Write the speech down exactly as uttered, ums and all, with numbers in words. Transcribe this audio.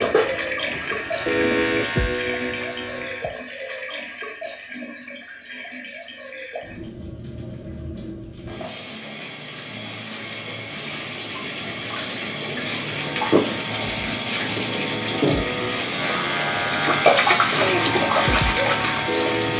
(no speech)